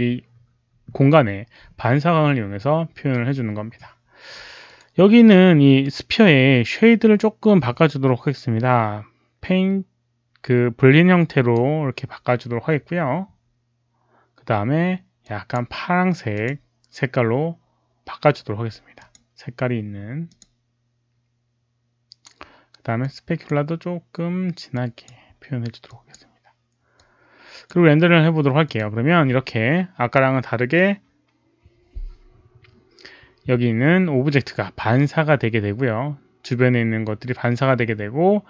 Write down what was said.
이 공간에 반사광을 이용해서 표현을 해주는 겁니다. 여기는 이 스피어의 쉐이드를 조금 바꿔주도록 하겠습니다. 블린 형태로 이렇게 바꿔주도록 하겠고요. 그 다음에 약간 파란색 색깔로 바꿔주도록 하겠습니다. 색깔이 있는. 그 다음에 스페큘라도 조금 진하게 표현해 주도록 하겠습니다. 그리고 렌더링을 해보도록 할게요. 그러면 이렇게 아까랑은 다르게 여기 있는 오브젝트가 반사가 되게 되고요. 주변에 있는 것들이 반사가 되게 되고